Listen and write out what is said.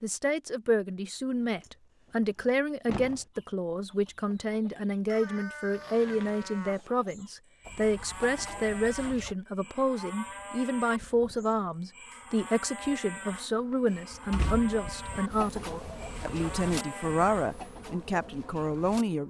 The states of Burgundy soon met, and declaring against the clause which contained an engagement for alienating their province, they expressed their resolution of opposing, even by force of arms, the execution of so ruinous and unjust an article. Lieutenant de Ferrara and Captain Coroloni